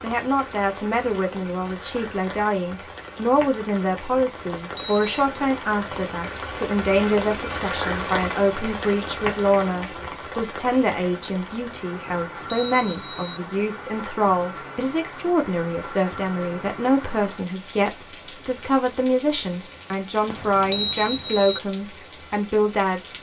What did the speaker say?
They had not dared to meddle with me while the chief lay dying, nor was it in their policy, for a short time after that, to endanger their succession by an open breach with Lorna, whose tender age and beauty held so many of the youth in thrall. "It is extraordinary," observed Emily, "that no person has yet discovered the musician." John Fry, Jem Slocum, and Bildad